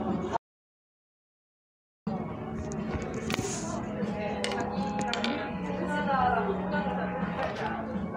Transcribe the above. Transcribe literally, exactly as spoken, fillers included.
(no speech)